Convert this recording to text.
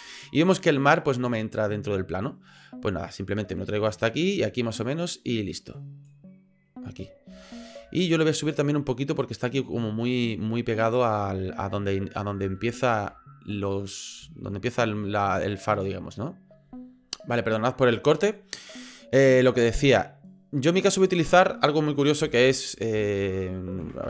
Y vemos que el mar pues no me entra dentro del plano. Pues nada, simplemente me lo traigo hasta aquí y aquí más o menos y listo. Aquí. Y yo lo voy a subir también un poquito porque está aquí como muy pegado a donde empieza el faro, digamos, ¿no? Vale, perdonad por el corte. Lo que decía, yo en mi caso voy a utilizar algo muy curioso que es... a